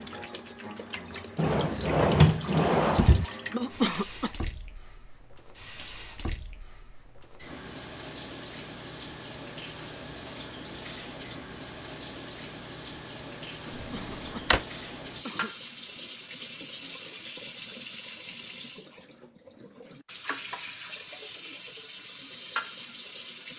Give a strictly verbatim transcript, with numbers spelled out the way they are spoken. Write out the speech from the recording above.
(no speech)